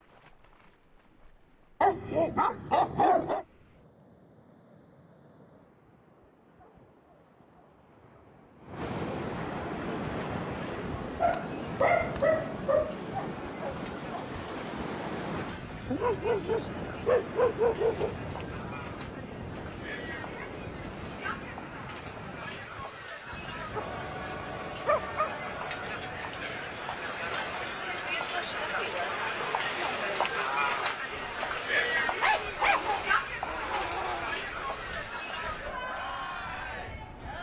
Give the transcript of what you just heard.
(no speech)